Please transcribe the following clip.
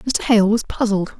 Mr. Hale was puzzled.